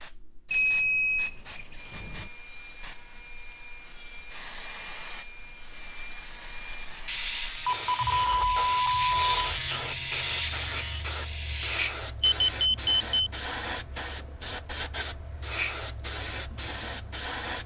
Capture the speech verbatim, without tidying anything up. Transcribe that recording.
(no speech)